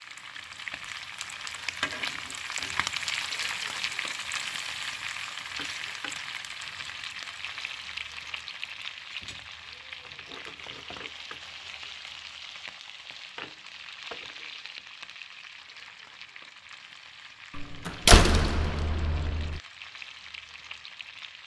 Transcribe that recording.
(no speech)